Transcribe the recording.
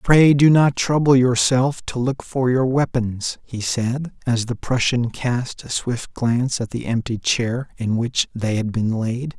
"Pray do not trouble yourself to look for your weapons," he said, as the Prussian cast a swift glance at the empty chair in which they had been laid.